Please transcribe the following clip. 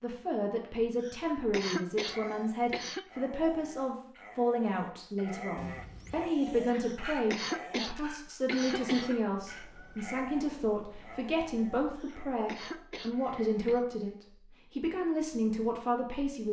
the fur that pays a temporary visit to a man's head for the purpose of falling out later on. When he had begun to pray, he passed suddenly to something else, and sank into thought, forgetting both the prayer and what had interrupted it. He began listening to what Father Pacey was